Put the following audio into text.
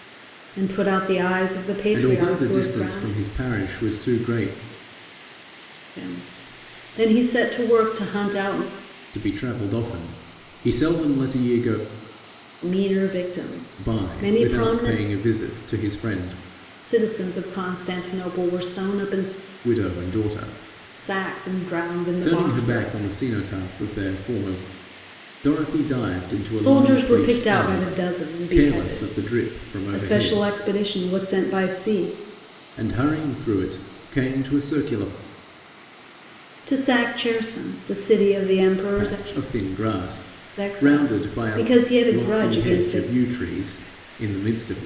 and put out the eyes of the patriarch. And although the distance from his parish was too great, then he set to work to hunt out to be travelled often. He seldom let a year go meaner victims by without paying a visit to his friends. Citizens of Constantinople were sewn up in widow and daughter sacks and drowned in the Turning her back on the cenotaph of their former, Dorothy dived into a soldiers were picked out by the dozen and beheaded. Careless of the drip from overhead. A special expedition was sent by sea, and hurrying through it, came to a circular to sack Cherson, the city of the emperors of thin grass, rounded by a because he had a grudge against it of yew trees in the midst of